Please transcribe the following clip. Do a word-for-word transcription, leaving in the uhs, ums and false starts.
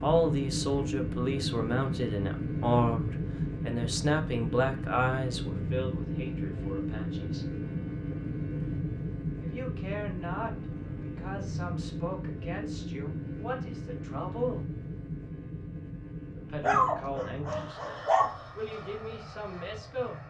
All these soldier police were mounted and armed, and their snapping black eyes were filled with hatred for Apaches. If you care not, because some spoke against you, what is the trouble? The peddler called anxiously. Will you give me some mescal?